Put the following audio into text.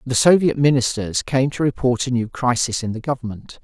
the Soviet ministers came to report a new crisis in the government.